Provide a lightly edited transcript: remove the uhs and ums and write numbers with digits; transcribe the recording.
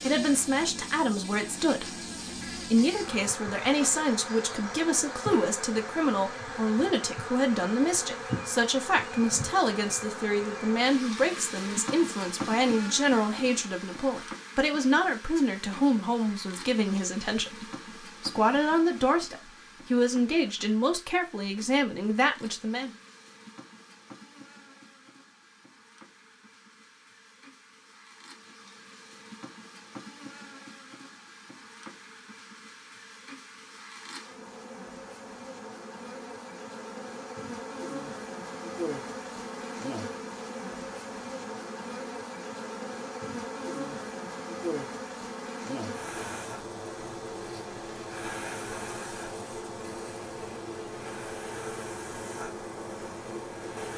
It had been smashed to atoms where it stood. In neither case were there any signs which could give us a clue as to the criminal or lunatic who had done the mischief. Such a fact must tell against the theory that the man who breaks them is influenced by any general hatred of Napoleon. But it was not our prisoner to whom Holmes was giving his attention. Squatted on the doorstep, he was engaged in most carefully examining that which the man...